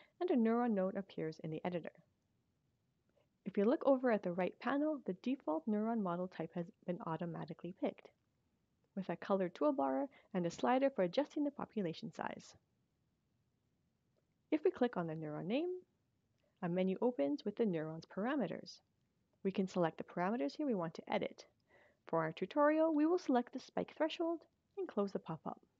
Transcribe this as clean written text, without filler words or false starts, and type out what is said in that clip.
and a neuron node appears in the editor. If you look over at the right panel, the default neuron model type has been automatically picked, with a colored toolbar and a slider for adjusting the population size. If we click on the neuron name, a menu opens with the neuron's parameters. We can select the parameters here we want to edit. For our tutorial, we will select the spike threshold and close the pop-up.